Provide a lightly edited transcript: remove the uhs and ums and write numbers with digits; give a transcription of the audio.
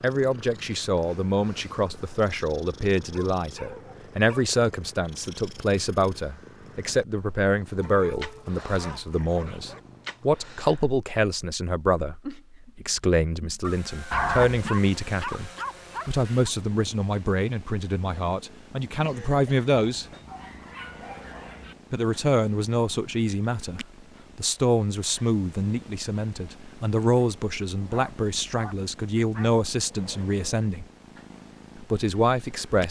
Every object she saw the moment she crossed the threshold appeared to delight her, and every circumstance that took place about her, except the preparing for the burial and the presence of the mourners. "What culpable carelessness in her brother!" exclaimed Mr. Linton, turning from me to Catherine. "But I've most of them written on my brain and printed in my heart, and you cannot deprive me of those." But the return was no such easy matter. The stones were smooth and neatly cemented, and the rose bushes and blackberry stragglers could yield no assistance in reascending. But his wife expressed